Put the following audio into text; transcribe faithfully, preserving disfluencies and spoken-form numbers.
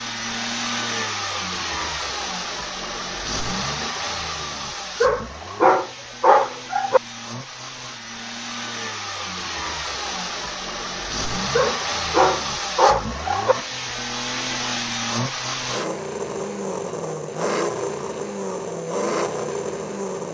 (no speech)